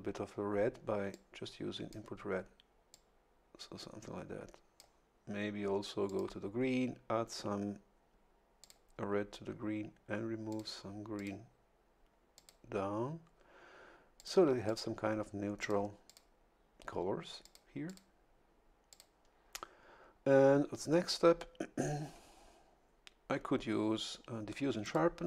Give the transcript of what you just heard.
a bit of a red by just using input red. So something like that. Maybe also go to the green, add some red to the green and remove some green down, so that we have some kind of neutral colors here. And what's the next step? I could use diffuse and sharpen.